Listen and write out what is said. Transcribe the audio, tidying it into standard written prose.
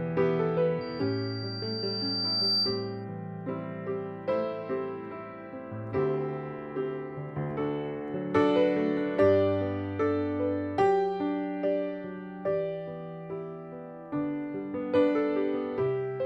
(no speech)